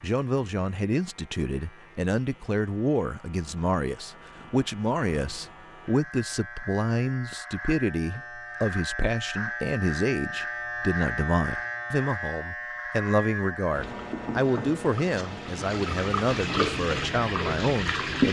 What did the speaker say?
Jean Valjean had instituted an undeclared war against Marius, which Marius, with the sublime stupidity of his passion and his age, did not divine. Give him a home and loving regard. I will do for him as I would have another do for a child of my own.